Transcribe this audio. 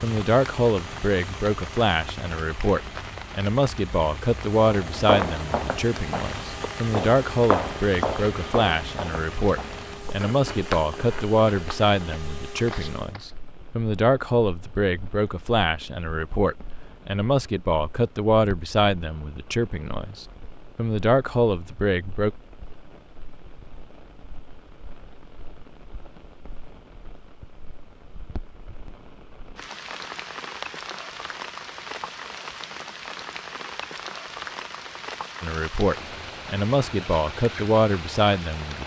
From the dark hull of the brig broke a flash and a report, and a musket ball cut the water beside them with a chirping noise. From the dark hull of the brig broke a flash and a report, and a musket ball cut the water beside them with a chirping noise. From the dark hull of the brig broke a flash and a report, and a musket ball cut the water beside them with a chirping noise. From the dark hull of the brig broke and a report, and a musket ball cut the water beside them with a